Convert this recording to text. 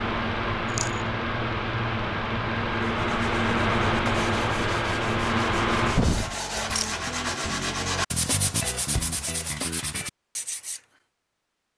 (no speech)